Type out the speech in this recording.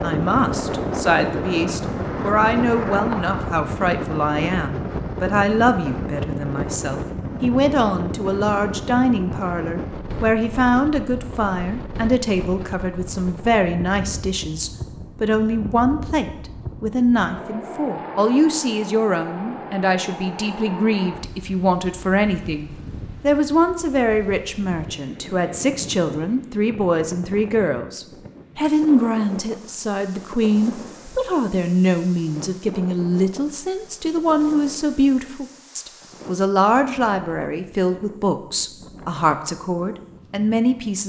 "I must," sighed the beast, "for I know well enough how frightful I am, but I love you better than myself." He went on to a large dining parlor, where he found a good fire and a table covered with some very nice dishes, but only one plate with a knife and fork. "All you see is your own, and I should be deeply grieved if you want it for anything." There was once a very rich merchant who had 6 children, 3 boys and 3 girls. "Heaven grant it," sighed the queen, "but are there no means of giving a little sense to the one who is so beautiful?" Was a large library filled with books, a harpsichord, and many pieces